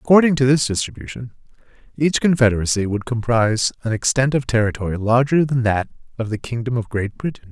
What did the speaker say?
According to this distribution, each confederacy would comprise an extent of territory larger than that of the Kingdom of Great Britain.